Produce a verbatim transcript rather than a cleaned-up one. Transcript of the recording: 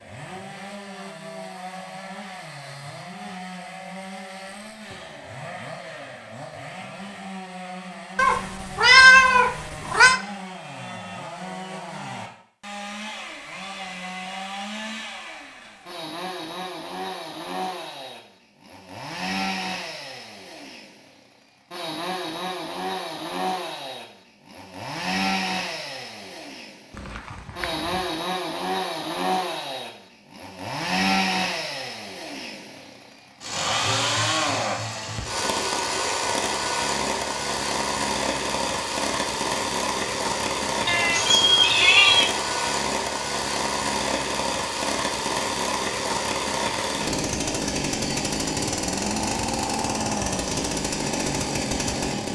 (no speech)